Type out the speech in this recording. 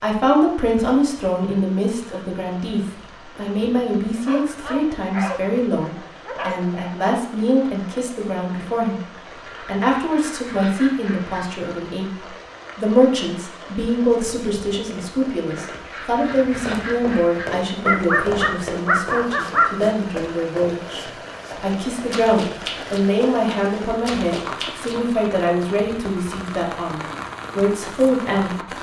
I found the prince on his throne in the midst of the grandees. I made my obeisance 3 times very low, and at last kneeled and kissed the ground before him, and afterwards took my seat in the posture of an ape. The merchants, being both superstitious and scrupulous, thought if they received me on board, I should be the occasion of some misfortune to them during their voyage. I kissed the ground, and laying my hand upon my head, signified that I was ready to receive that honor. Words full of anger.